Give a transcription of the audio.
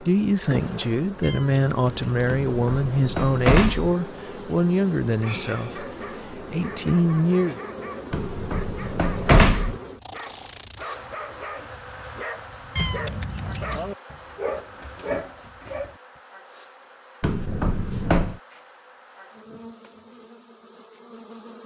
Do you think, Jude, that a man ought to marry a woman his own age or one younger than himself? 18 years.